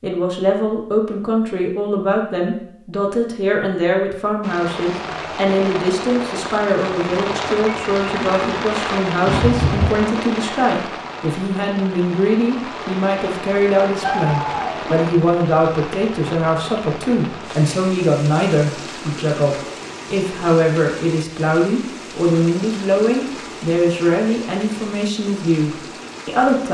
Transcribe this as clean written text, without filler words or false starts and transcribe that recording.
It was level, open country all about them, dotted here and there with farmhouses, and in the distance the spire of a village church rose above the clustering houses and pointed to the sky. If he hadn't been greedy, he might have carried out his plan. But he wanted our potatoes and our supper too, and so he got neither, he chuckled. If, however, it is cloudy, or the wind is blowing, there is rarely any formation of dew. The other